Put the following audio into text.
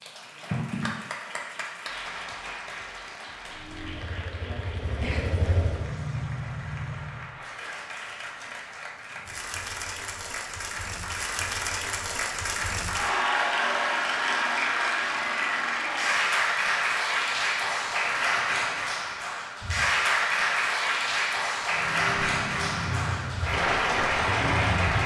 (no speech)